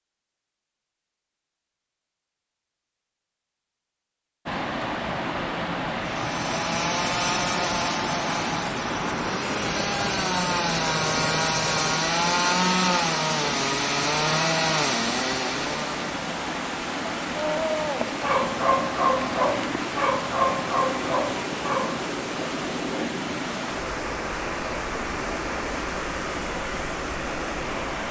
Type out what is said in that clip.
(no speech)